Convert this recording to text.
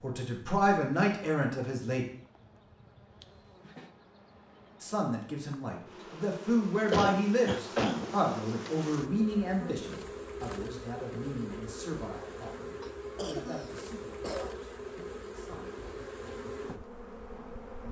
for to deprive a knight-errant of his labour, sun that gives him light, the food whereby he lives, a load of overweening ambition, others that of mean and servile poverty, others that of the superfluous, some